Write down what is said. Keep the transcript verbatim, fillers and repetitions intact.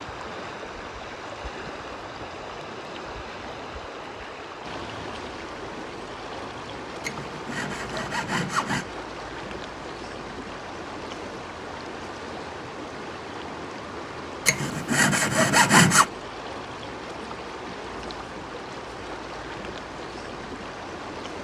(no speech)